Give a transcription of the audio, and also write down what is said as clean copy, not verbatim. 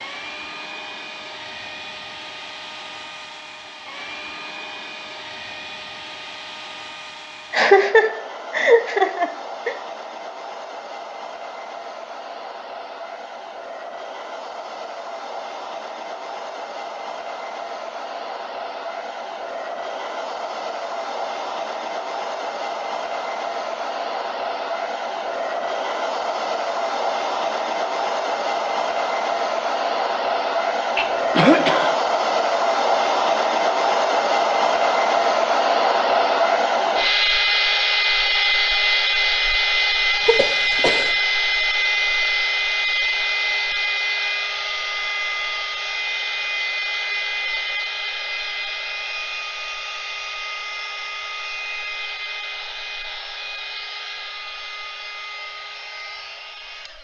(no speech)